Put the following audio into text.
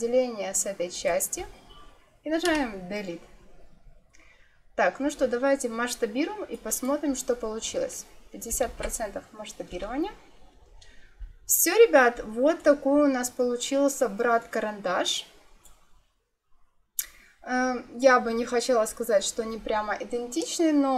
деление с этой части и нажимаем Delete. Так, ну что, давайте масштабируем и посмотрим, что получилось. 50% масштабирования. Все, ребят, вот такой у нас получился брат-карандаш. Я бы не хотела сказать, что они прямо идентичны, но